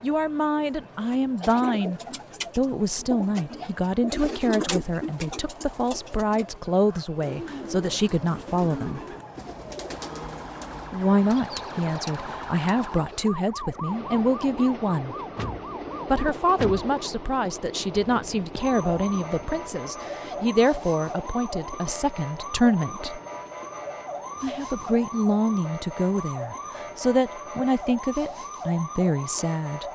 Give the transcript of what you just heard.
You are mine and I am thine. Though it was still night, he got into a carriage with her, and they took the false bride's clothes away, so that she could not follow them. Why not? He answered. I have brought 2 heads with me, and will give you 1. But her father was much surprised that she did not seem to care about any of the princes. He therefore appointed a 2nd tournament. I have a great longing to go there, so that when I think of it, I am very sad.